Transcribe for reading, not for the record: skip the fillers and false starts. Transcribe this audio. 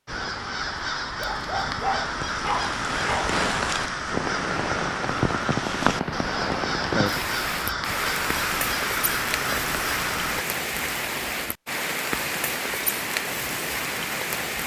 (no speech)